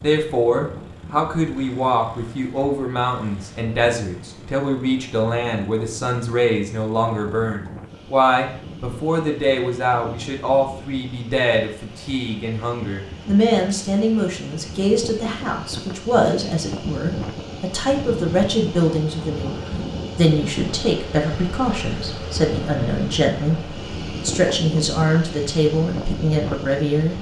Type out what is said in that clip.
Therefore, how could we walk with you over mountains and deserts till we reached a land where the sun's rays no longer burn? Why, before the day was out, we should all three be dead of fatigue and hunger. The man, standing motionless, gazed at the house, which was, as it were, a type of the wretched buildings of the neighborhood. Then you should take better precautions, said the unknown gently, stretching his arm to the table and picking up a breviary.